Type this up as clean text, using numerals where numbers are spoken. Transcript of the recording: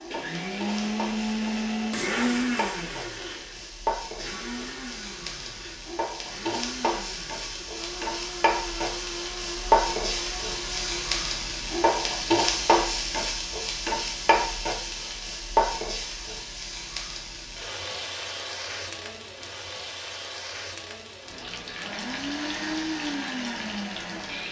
(no speech)